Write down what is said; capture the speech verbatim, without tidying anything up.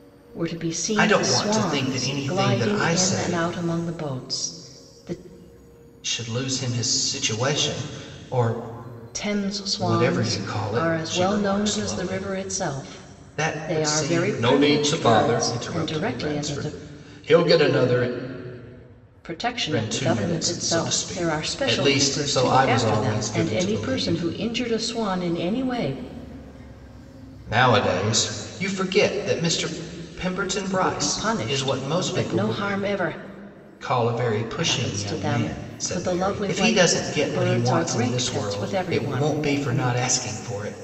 were to be seen I don't as want swans to think that anything gliding that I in say and out among the boats. The should lose him his situation, or Thames swans whatever you call it, are as well known as the river itself. That they are very no need to bother. And directly under the he'll get another protection of the government minutes, itself. So there are special keepers to so look after them, and any person who injured a swan in any way. Nowadays, you forget that Mister Pemberton Bryce is what most people no harm ever call a very pushing young man. So if he doesn't get what he wants in this world, it won't be for not asking for it.